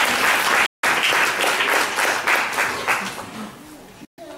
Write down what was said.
(no speech)